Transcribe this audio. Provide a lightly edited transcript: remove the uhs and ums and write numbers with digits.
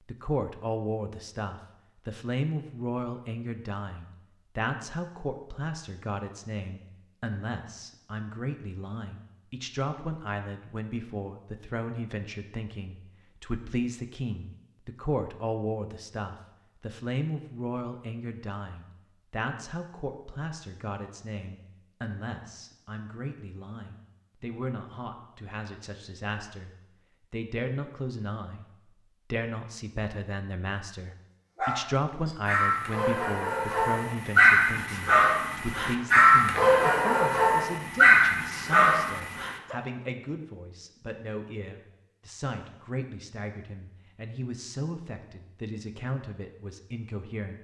The court all wore the stuff, the flame of royal anger dying. That's how court plaster got its name, unless I'm greatly lying. Each dropped one eyelid when before the throne he ventured thinking 'twould please the king. The court all wore the stuff, the flame of royal anger dying. That's how court plaster got its name, unless I'm greatly lying. They were not hot to hazard such disaster. They dared not close an eye, dare not see better than their master. Each dropped one eyelid when before the throne he ventured thinking 'twould please the king. The court was a diligent songster, having a good voice but no ear. The sight greatly staggered him, and he was so affected that his account of it was incoherent.